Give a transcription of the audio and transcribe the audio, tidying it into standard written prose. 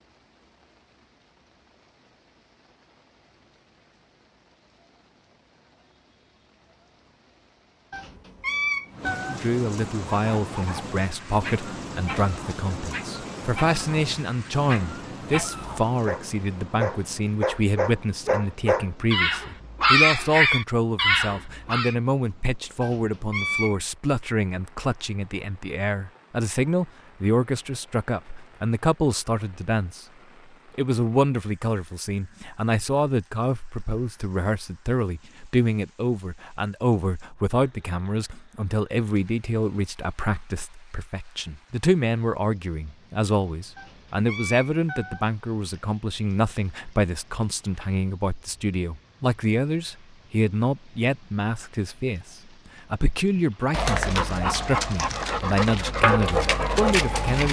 Drew a little vial from his breast pocket and drank the contents. For fascination and charm, this far exceeded the banquet scene which we had witnessed in the taking previously. He lost all control of himself and in a moment pitched forward upon the floor, spluttering and clutching at the empty air. At a signal, the orchestra struck up and the couple started to dance. It was a wonderfully colourful scene, and I saw that Kav proposed to rehearse it thoroughly, doing it over and over without the cameras until every detail reached a practiced perfection. The two men were arguing, as always, and it was evident that the banker was accomplishing nothing by this constant hanging about the studio. Like the others, he had not yet masked his face. A peculiar brightness in his eyes struck me, and I nudged Kennedy. Wondered if Kennedy